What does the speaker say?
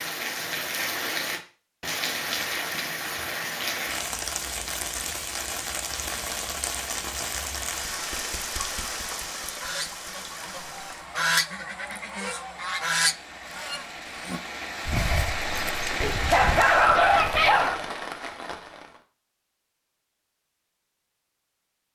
(no speech)